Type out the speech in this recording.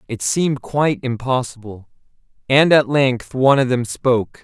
It seemed quite impossible. And at length one of them spoke.